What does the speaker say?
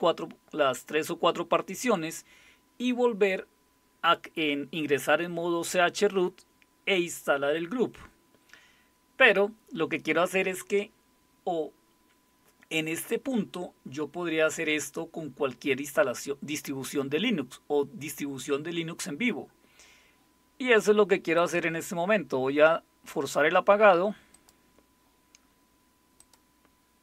las 3 o 4 particiones y volver a ingresar en modo chroot e instalar el grupo. Pero lo que quiero hacer es que en este punto yo podría hacer esto con cualquier distribución de Linux o distribución de Linux en vivo. Y eso es lo que quiero hacer en este momento. Voy a forzar el apagado.